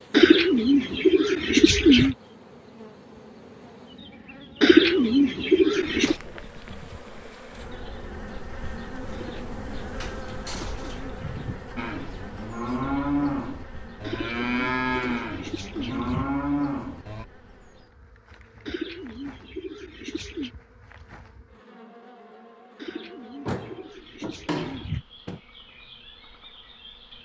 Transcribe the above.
(no speech)